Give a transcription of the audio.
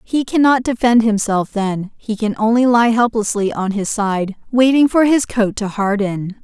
He cannot defend himself then. He can only lie helplessly on his side, waiting for his coat to harden.